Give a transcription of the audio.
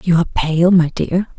You are pale, my dear.